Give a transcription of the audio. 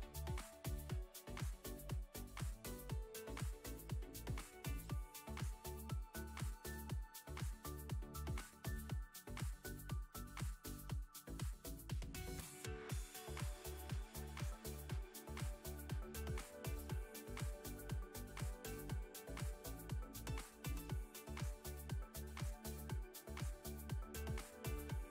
(no speech)